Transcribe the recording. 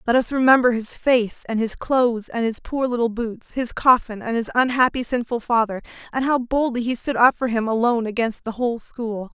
Let us remember his face and his clothes and his poor little boots, his coffin and his unhappy sinful father, and how boldly he stood up for him alone against the whole school.